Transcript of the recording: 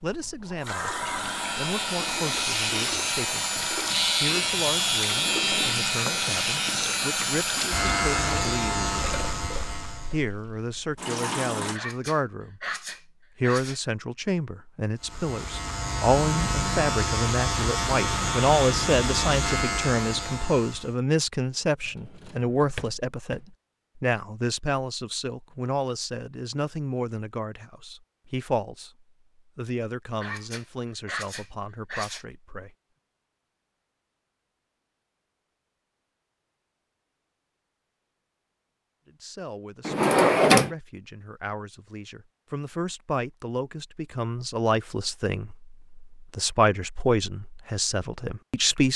Let us examine our system, and look more closely into its shaping. Here is the large ring in the kernel cabin, which drips with the coating of leaves. Here are the circular galleries of the guardroom. Here are the central chamber and its pillars, all in a fabric of immaculate white. When all is said, the scientific term is composed of a misconception and a worthless epithet. Now, this palace of silk, when all is said, is nothing more than a guardhouse. He falls. The other comes and flings herself upon her prostrate prey. Cell where the spirit finds refuge in her hours of leisure. From the first bite, the locust becomes a lifeless thing. The spider's poison has settled him. Each species